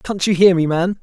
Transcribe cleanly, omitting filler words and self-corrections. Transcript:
Can't you hear me, man?